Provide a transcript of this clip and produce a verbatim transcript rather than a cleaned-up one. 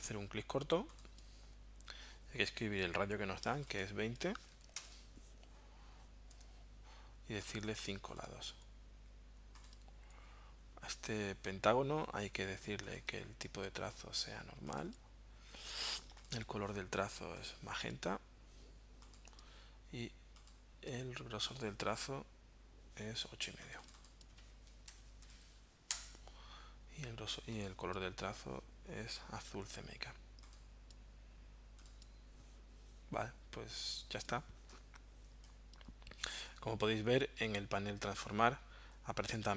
hacer un clic corto. Hay que escribir el radio que nos dan, que es veinte, y decirle cinco lados. A este pentágono hay que decirle que el tipo de trazo sea normal, el color del trazo es magenta y el grosor del trazo es ocho y medio. Y el, grosor, y el color del trazo es azul cemeca. Vale, pues ya está. Como podéis ver, en el panel transformar aparecen también